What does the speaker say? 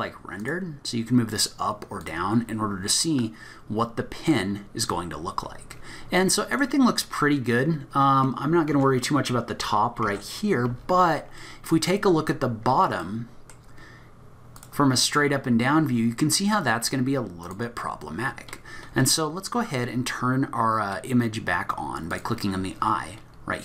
like rendered. So you can move this up or down in order to see what the pin is going to look like. And so everything looks pretty good. I'm not going to worry too much about the top right here, but if we take a look at the bottom from a straight up and down view, you can see how that's going to be a little bit problematic. And so let's go ahead and turn our image back on by clicking on the eye